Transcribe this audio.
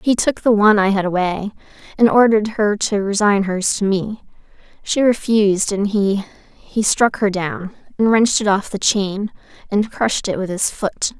He took the one I had away and ordered her to resign hers to me. She refused, and he struck her down and wrenched it off the chain and crushed it with his foot.